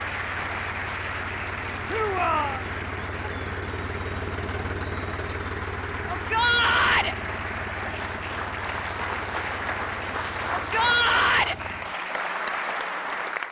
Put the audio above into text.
God!